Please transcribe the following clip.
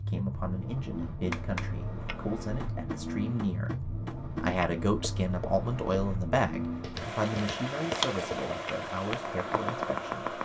came upon an engine in mid-country, coals in it, and a stream near. I had a goat skin of almond oil in the bag, and found the machinery serviceable after an hour's careful inspection.